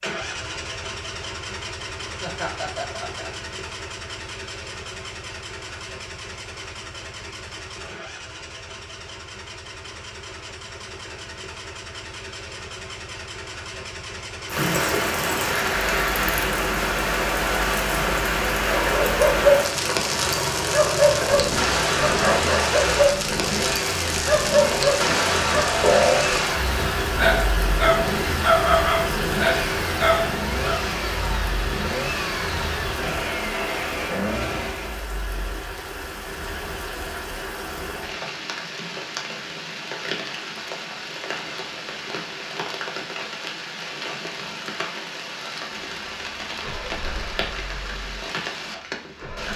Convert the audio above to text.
(no speech)